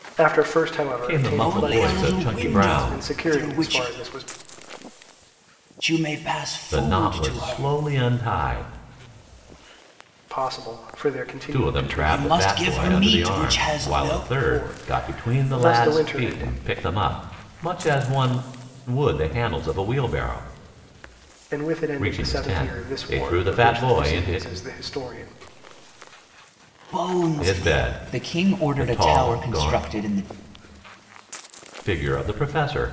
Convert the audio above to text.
After first, however, came the muffled voice of Chunky Brown. Insecurity as far as this was. You may pass the knot was slowly untied. Possible for their continued. Two of them trapped the fat boy under the arm, while a third got between the lad's feet and picked them up, much as one would the handles of a wheelbarrow. And with it ending the 7th year of this war, they threw the fat boy into his bed. The king ordered a tower constructed in the figure of the professor